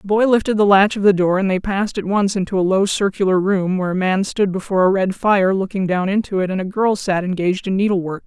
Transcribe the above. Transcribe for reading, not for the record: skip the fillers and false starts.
Boy lifted the latch of the door, and they passed at once into a low circular room where a man stood before a red fire looking down into it, and a girl sat engaged in needlework.